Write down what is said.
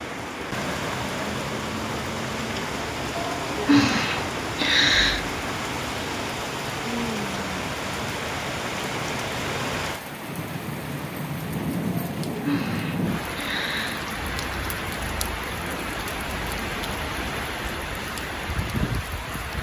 (no speech)